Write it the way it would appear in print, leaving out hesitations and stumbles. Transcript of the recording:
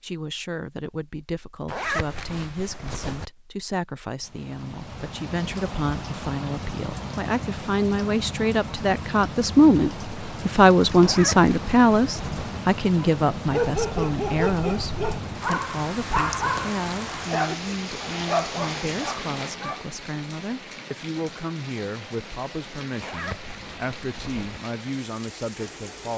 She was sure that it would be difficult to obtain his consent to sacrifice the animal, but she ventured upon a final appeal. Why, I could find my way straight up to that cot this moment. If I was once inside the palace, I can give up my best bow and arrows, and all the things I have, and bear's claws, Helpless Grandmother. If you will come here, with Papa's permission, after tea, my views on the subject of